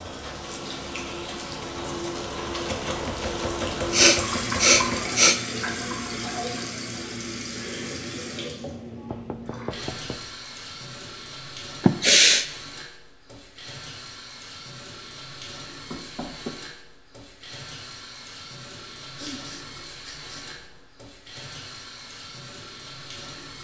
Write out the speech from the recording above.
(no speech)